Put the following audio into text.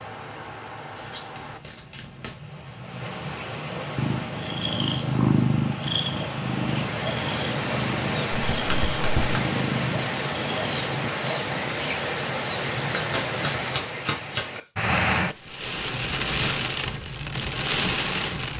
(no speech)